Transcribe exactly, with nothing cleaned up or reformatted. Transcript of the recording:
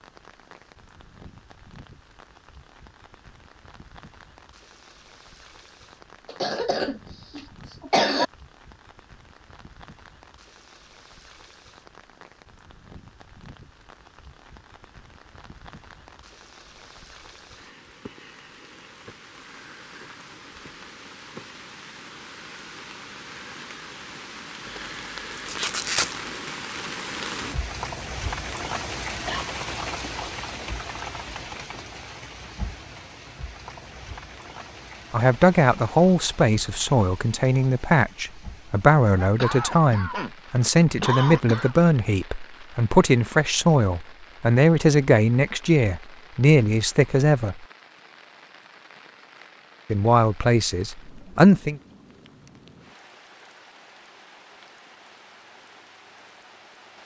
I have dug out the whole space of soil containing the patch, a barrow load at a time, and sent it to the middle of the burn heap, and put in fresh soil, and there it is again next year, nearly as thick as ever. In wild places, unthink